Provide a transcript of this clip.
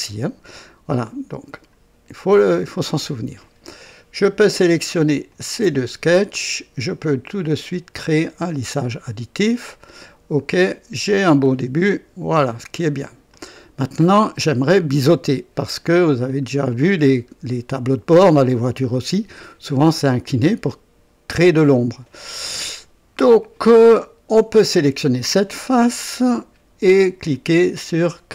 Hein. Voilà, donc il faut s'en souvenir. Je peux sélectionner ces deux sketchs, je peux tout de suite créer un lissage additif. Ok, j'ai un bon début, voilà, ce qui est bien. Maintenant, j'aimerais biseauter, parce que vous avez déjà vu les tableaux de bord dans les voitures aussi, souvent c'est incliné pour créer de l'ombre. Donc, on peut sélectionner cette face et cliquer sur